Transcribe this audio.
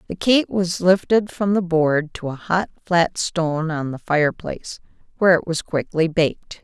The key was lifted from the board to a hot, flat stone on the fireplace, where it was quickly baked.